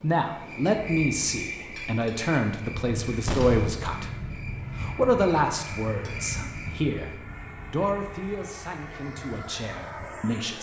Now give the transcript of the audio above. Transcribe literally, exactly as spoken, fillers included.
Now, let me see. And I turned to the place where the story was cut. What are the last words? Here. Dorothea sank into a chair, tenacious.